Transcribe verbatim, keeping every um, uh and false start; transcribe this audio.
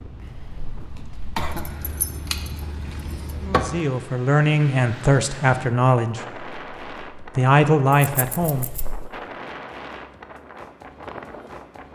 Zeal for learning and thirst after knowledge. The idle life at home.